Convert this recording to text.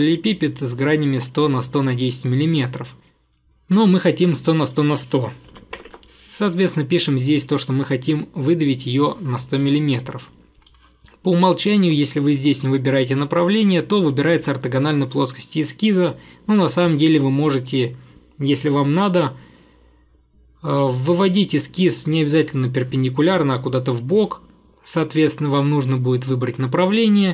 Параллелепипед с гранями 100 на 100 на 10 мм. Но мы хотим 100 на 100 на 100. Соответственно, пишем здесь то, что мы хотим выдавить ее на 100 мм. По умолчанию, если вы здесь не выбираете направление, то выбирается ортогональной плоскости эскиза. Но на самом деле вы можете, если вам надо, выводить эскиз не обязательно перпендикулярно, а куда-то в бок. Соответственно, вам нужно будет выбрать направление.